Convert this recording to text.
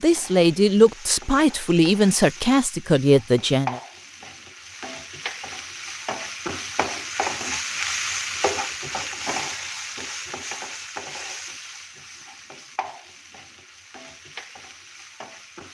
This lady looked spitefully, even sarcastically at the janitor.